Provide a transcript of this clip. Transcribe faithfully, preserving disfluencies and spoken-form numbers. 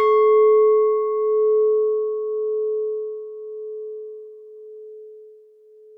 (no speech)